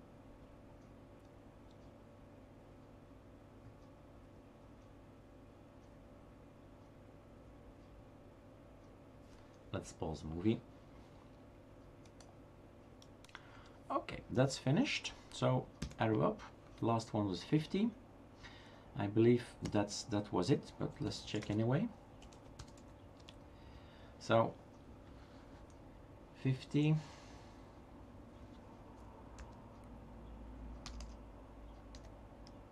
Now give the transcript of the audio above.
Let's pause the movie. Okay, that's finished. So arrow up. The last one was 50. I believe that was it, but let's check anyway. So 50.